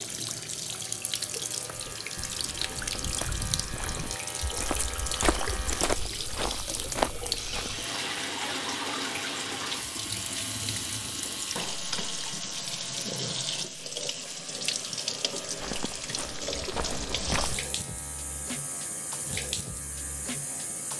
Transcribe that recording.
(no speech)